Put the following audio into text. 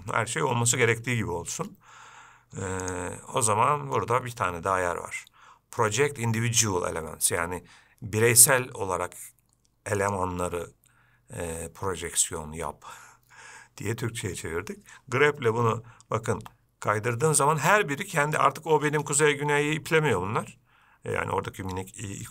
Her şey olması gerektiği gibi olsun. O zaman burada bir tane daha yer var. Project individual elements, yani bireysel olarak elemanları projeksiyon yap diye Türkçe'ye çevirdik. Grep'le bunu bakın kaydırdığın zaman her biri kendi, artık o benim kuzey güneyi iplemiyor bunlar. Yani oradaki minik